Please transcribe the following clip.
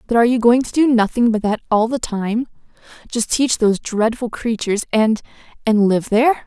But are you going to do nothing but that all the time? Just teach those dreadful creatures and live there?